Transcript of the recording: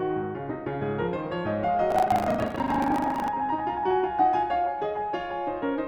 (no speech)